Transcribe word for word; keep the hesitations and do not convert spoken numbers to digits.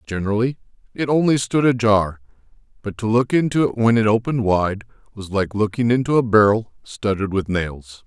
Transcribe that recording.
Generally, it only stood ajar, but to look into it when it opened wide was like looking into a barrel studded with nails.